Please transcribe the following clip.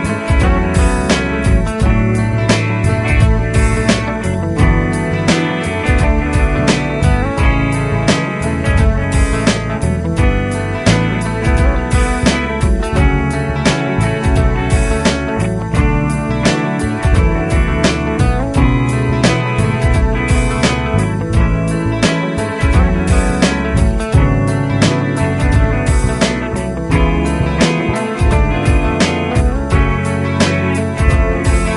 (no speech)